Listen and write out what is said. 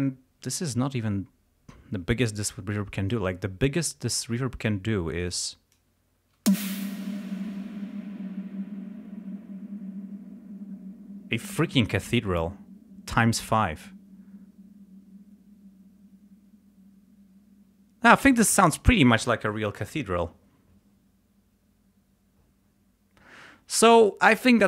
This is not even the biggest this reverb can do. Like, the biggest this reverb can do is... a freaking cathedral ×5. I think this sounds pretty much like a real cathedral. So I think